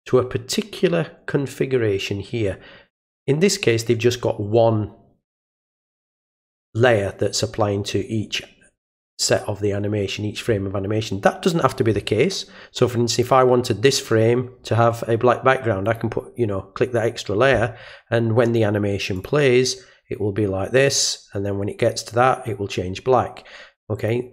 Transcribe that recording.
to a particular configuration here. In this case, they've just got one layer that's applying to each set of the animation, each frame of animation. That doesn't have to be the case. So for instance, if I wanted this frame to have a black background, I can put, click that extra layer, and when the animation plays, it will be like this, and then when it gets to that, it will change black. Okay,